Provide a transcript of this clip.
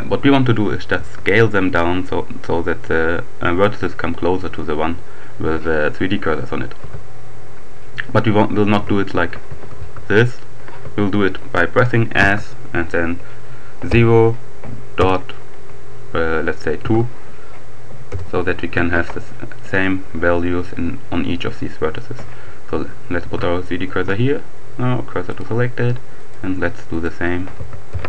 What we want to do is just scale them down so that the vertices come closer to the one with the 3D cursors on it. But we will not do it like this. We'll do it by pressing S and then 0 dot let's say 2, so that we can have the same values on each of these vertices. So let's put our 3D cursor here, now cursor to selected, and let's do the same